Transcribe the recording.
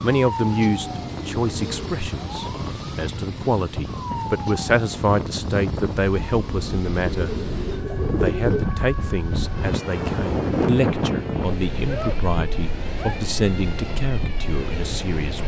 Many of them used choice expressions as to the quality, but were satisfied to state that they were helpless in the matter. They had to take things as they came. Lecture on the impropriety of descending to caricature in a serious